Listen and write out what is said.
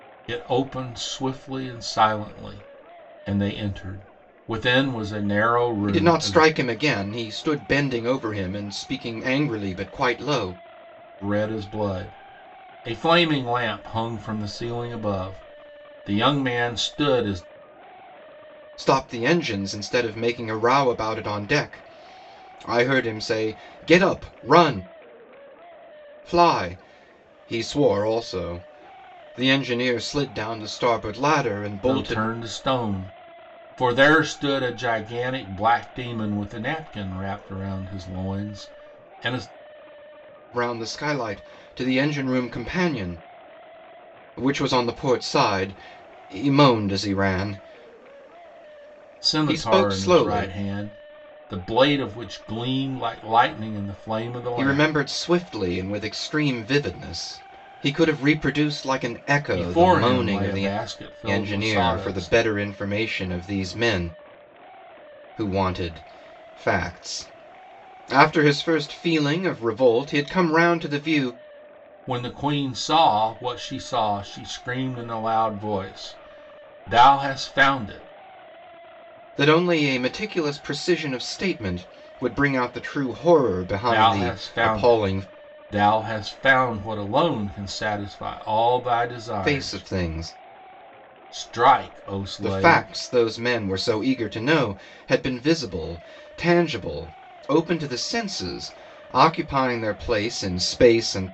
It opened swiftly and silently, and they entered. Within was a narrow room. He did not strike him again. He stood bending over him and speaking angrily but quite low. Red as blood. A flaming lamp hung from the ceiling above. The young man stood as... Stop the engines instead of making a row about it on deck. I heard him say, "Get up, run, fly." He swore also. The engineer slid down the starboard ladder and bolted... turned to stone. For there stood a gigantic black demon with a napkin wrapped around his loins, and round the skylight to the engine room companion, which was on the port side. He moaned as he ran. Scimitar he spoke slowly. In his right hand, the blade of which gleamed like lightning in the flame of the lamp. He remembered swiftly and with extreme vividness. He could have reproduced like an echo the moaning of the engineer for the better information of these men who wanted facts. After his first feeling of revolt, he had come round to the view. When the Queen saw what she saw, she screamed in a loud voice, "Thou hast found it!" That only a meticulous precision of statement would bring out the true horror behind the appalling... Thou hast found what alone can satisfy all thy desires. Face of things. Strike, O slave. The facts those men were so eager to know had been visible, tangible, open to the senses, occupying their place in space and